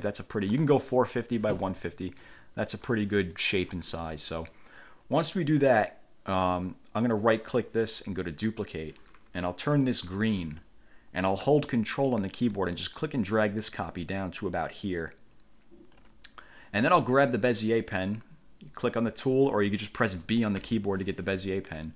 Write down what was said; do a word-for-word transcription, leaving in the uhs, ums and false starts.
That's a pretty, you can go four fifty by one fifty. That's a pretty good shape and size. So once we do that, um, I'm going to right click this and go to duplicate, and I'll turn this green, and I'll hold control on the keyboard and just click and drag this copy down to about here. And then I'll grab the Bezier pen, click on the tool, or you can just press B on the keyboard to get the Bezier pen.